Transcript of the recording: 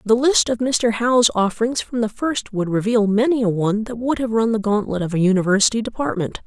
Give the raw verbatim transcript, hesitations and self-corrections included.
The list of Mister Howe's offerings from the first would reveal many a one that would have run the gauntlet of a university department.